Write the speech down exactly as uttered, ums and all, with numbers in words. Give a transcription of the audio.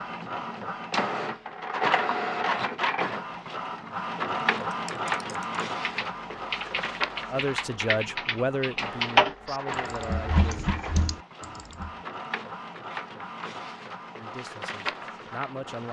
Others to judge whether it be probable that our ideas and distances, not much unlike